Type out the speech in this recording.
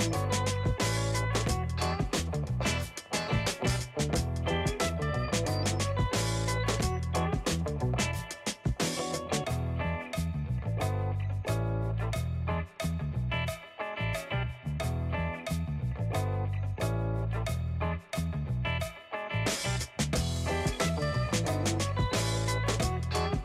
(no speech)